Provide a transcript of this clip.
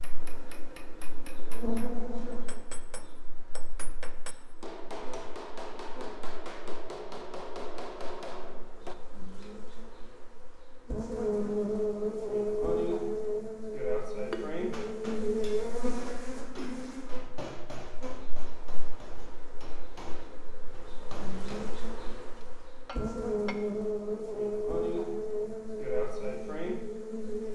(no speech)